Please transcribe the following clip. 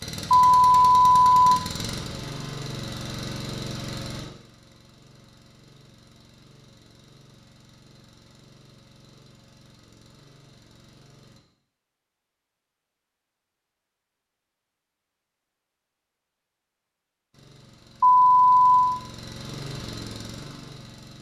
(no speech)